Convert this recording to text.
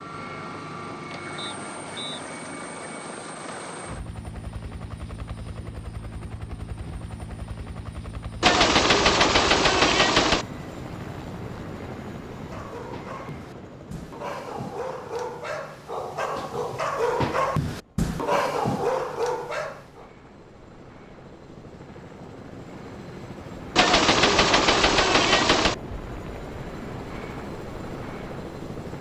(no speech)